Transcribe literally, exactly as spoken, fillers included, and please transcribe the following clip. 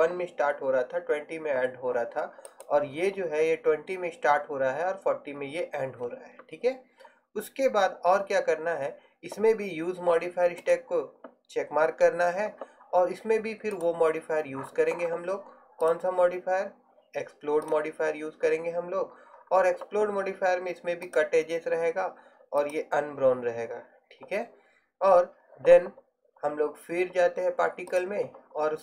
One में start हो रहा था, ट्वेंटी में एंड हो रहा था, और ये जो है ये ट्वेंटी में स्टार्ट हो रहा है और फोर्टी में ये एंड हो रहा है, ठीक है। उसके बाद और क्या करना है, इसमें भी यूज़ मॉडिफायर स्टैक को चेक मार्क करना है, और इसमें भी फिर वो मॉडिफायर यूज़ करेंगे हम लोग। कौन सा मॉडिफायर? एक्सप्लोड मॉडिफायर यूज़ करेंगे हम लोग, और एक्सप्लोड मॉडिफायर में इसमें भी कट एजेस रहेगा और ये अनब्राउन रहेगा, ठीक है। और देन हम लोग फिर जाते हैं पार्टिकल में और